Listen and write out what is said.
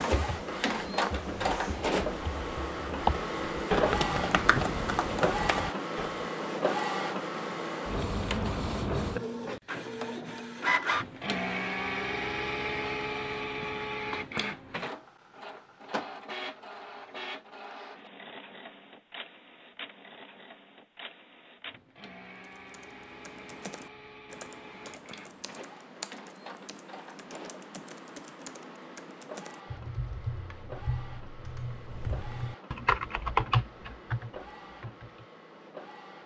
(no speech)